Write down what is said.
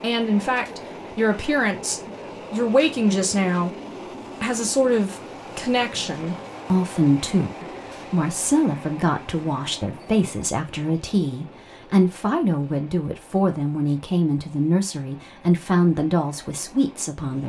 And in fact, your appearance, your waking just now, has a sort of connection. Often, too, Marcella forgot to wash their faces after a tea, and Fido would do it for them when he came into the nursery and found the dolls with sweets upon their